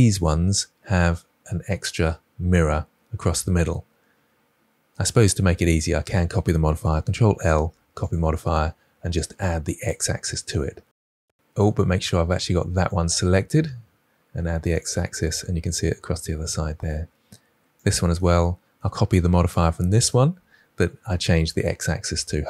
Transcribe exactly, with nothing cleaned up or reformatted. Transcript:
These ones have an extra mirror across the middle. I suppose to make it easy, I can copy the modifier, control L, copy modifier, and just add the x-axis to it. Oh, but make sure I've actually got that one selected, and add the x-axis, and you can see it across the other side there. This one as well, I'll copy the modifier from this one that I changed the x-axis to.